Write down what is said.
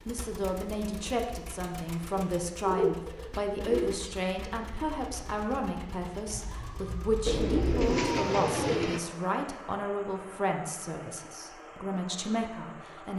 Mr. Daubeny detracted something from this triumph by the overstrained and perhaps ironic pathos with which he deplored the loss of his right honourable friend's services. Gromit Chimecha, an